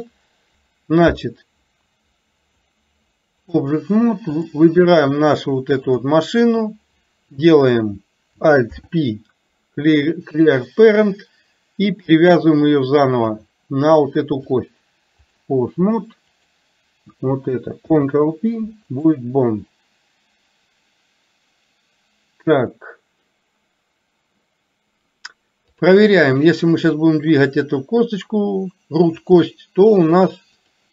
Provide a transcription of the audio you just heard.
Значит, Object Mode, выбираем нашу вот эту вот машину, делаем Alt-P, Clear Parent и перевязываем ее заново на вот эту кость. Post Mode, вот это, Ctrl-P, будет Bone. Так. Проверяем, если мы сейчас будем двигать эту косточку, root кость, то у нас